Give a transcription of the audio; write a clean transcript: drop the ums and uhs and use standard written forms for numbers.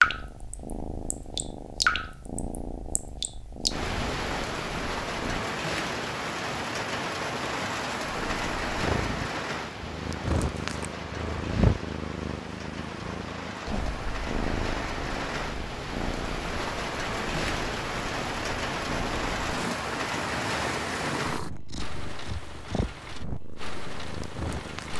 (no speech)